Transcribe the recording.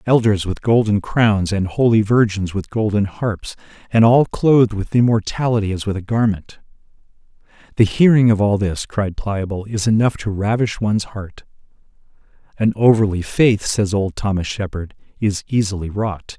elders with golden crowns, and holy virgins with golden harps, and all clothed with immortality as with a garment. The hearing of all this, cried Pliable, is enough to ravish one's heart. An overly faith, says old Thomas Shepard, is easily wrought.